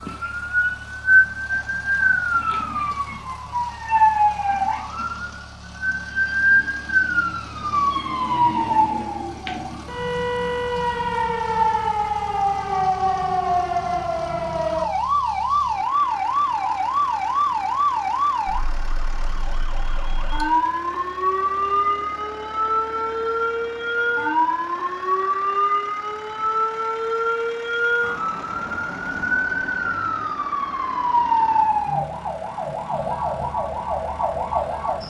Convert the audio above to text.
(no speech)